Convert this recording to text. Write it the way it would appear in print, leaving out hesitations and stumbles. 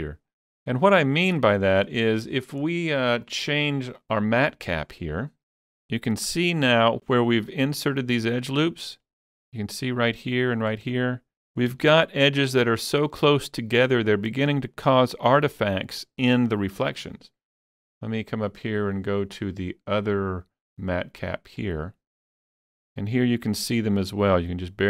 here. And what I mean by that is if we change our matte cap here, you can see now where we've inserted these edge loops. You can see right here and right here. We've got edges that are so close together they're beginning to cause artifacts in the reflections. Let me come up here and go to the other matte cap here. And here you can see them as well. You can just barely